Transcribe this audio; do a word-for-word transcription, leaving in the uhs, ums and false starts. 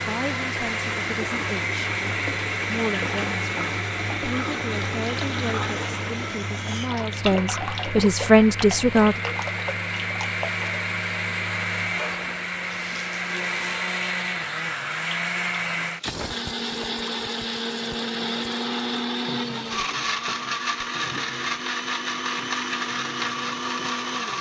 five and twenty if it is an H, more than graceful. Major George hurriedly wrote books of indicators and milestones, but his friend disregarded.